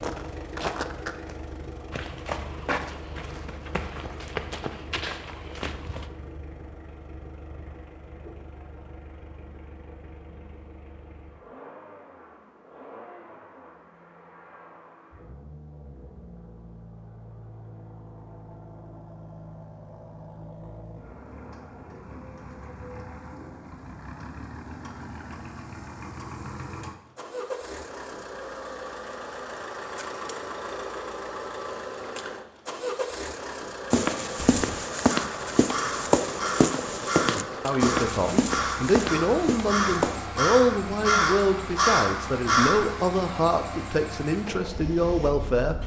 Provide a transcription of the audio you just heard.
How you get on, and if in all London or all the wide world besides there is no other heart that takes an interest in your welfare,